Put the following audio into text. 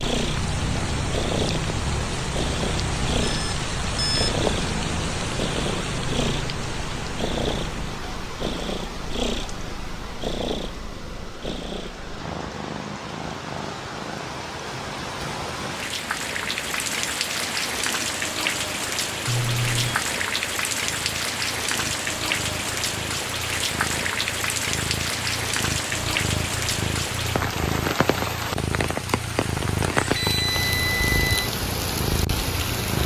(no speech)